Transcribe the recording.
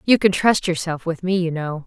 You can trust yourself with me, you know.